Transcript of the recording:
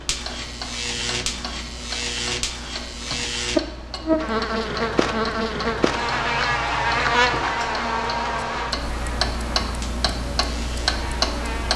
(no speech)